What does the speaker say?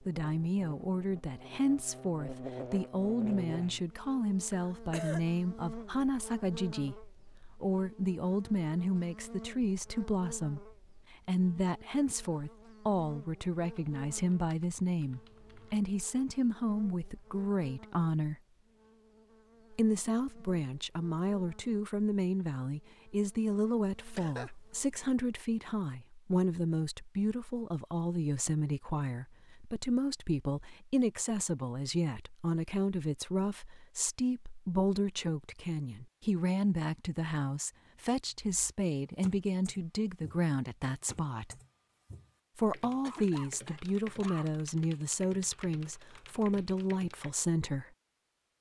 The daimyo ordered that henceforth the old man should call himself by the name of Hanasaka-jiji, or the old man who makes the trees to blossom, and that henceforth all were to recognize him by this name. And he sent him home with great honor. In the south branch, a mile or two from the main valley, is the Illilouette Fall, 600 feet high, one of the most beautiful of all the Yosemite choir, but to most people inaccessible as yet on account of its rough, steep, boulder-choked canyon. He ran back to the house, fetched his spade, and began to dig the ground at that spot. For all these, the beautiful meadows near the Soda Springs form a delightful center.